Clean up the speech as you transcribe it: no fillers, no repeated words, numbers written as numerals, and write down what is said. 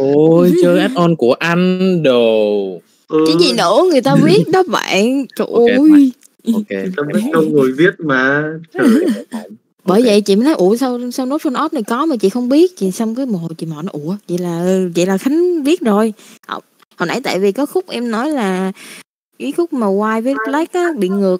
Ôi chơi add-on của anh đồ. Cái gì nữa người ta viết đó bạn. Trời ơi. Tâm biết không người viết mà. Bởi vậy chị mới nói ủa sao nốt phone off này có mà chị không biết. Chị xong cái một hồi chị hỏi nó ủa vậy là Khánh biết rồi. Hồi nãy tại vì có khúc em nói là cái khúc mà white với black á bị ngược